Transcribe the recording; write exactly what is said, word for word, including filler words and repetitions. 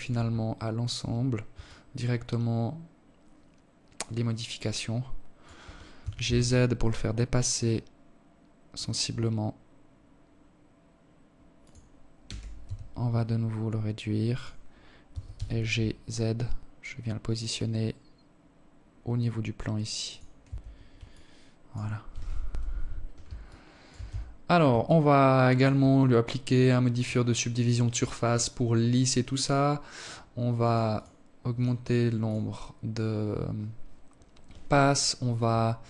finalement à l'ensemble, directement les modifications. G Z pour le faire dépasser sensiblement. On va de nouveau le réduire. Et G Z, je viens le positionner au niveau du plan ici. Voilà. Alors, on va également lui appliquer un modifieur de subdivision de surface pour lisser tout ça. On va augmenter le nombre de passes. On va